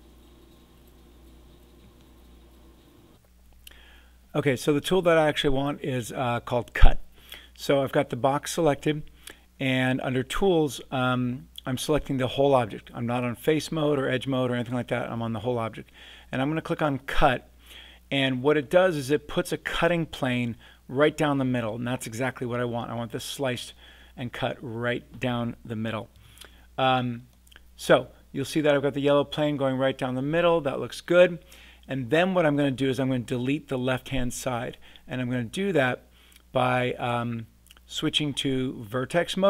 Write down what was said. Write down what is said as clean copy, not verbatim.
Okay, so the tool that I actually want is called Cut. So I've got the box selected, and under Tools, I'm selecting the whole object. I'm not on face mode or edge mode or anything like that. I'm on the whole object. And I'm going to click on Cut, and what it does is it puts a cutting plane right down the middle, and that's exactly what I want. I want this sliced and cut right down the middle. So you'll see that I've got the yellow plane going right down the middle. That looks good. And then what I'm going to do is I'm going to delete the left-hand side. And I'm going to do that by switching to vertex mode.